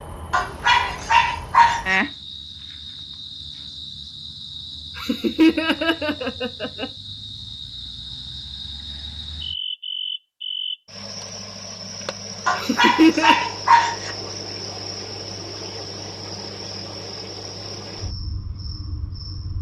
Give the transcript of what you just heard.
(no speech)